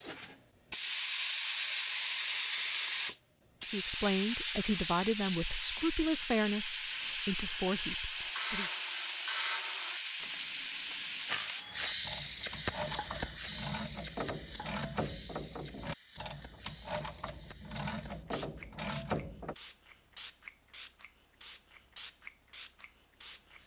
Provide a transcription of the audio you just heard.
he explained as he divided them with scrupulous fairness into 4 heaps.